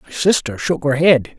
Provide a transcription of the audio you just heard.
My sister shook her head.